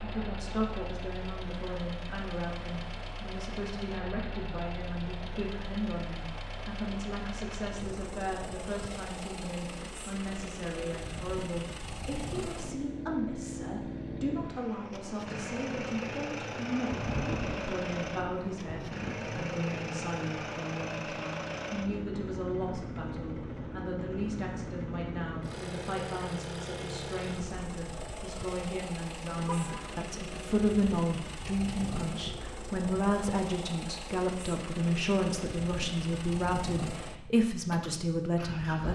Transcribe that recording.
I could not stop what was going on before him and around him. I was supposed to be directed by him and we could depend on him. And from its lack of success, this affair for the first time seemed to me unnecessary and horrible. If you have seen amiss, sir, do not allow yourself to say that you don't know. Gordon bowed his head and remained silent for a long time. He knew that it was a lost battle, and that the least accident might now, with the fight balancing in such a strained centre, destroy him and his army. At the foot of the knoll, drinking punch, when Murad's adjutant galloped up with an assurance that the Russians would be routed if His Majesty would let him have